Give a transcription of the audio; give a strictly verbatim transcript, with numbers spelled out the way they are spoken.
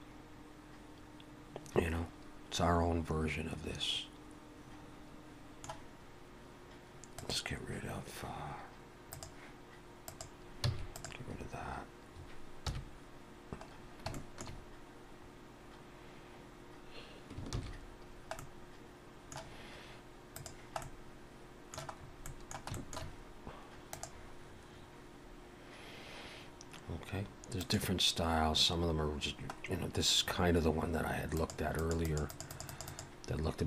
You know, it's our own version of this. Let's get rid of, uh, get rid of that. Okay, there's different styles. Some of them are just, you know, this is kind of the one that I had looked at earlier that looked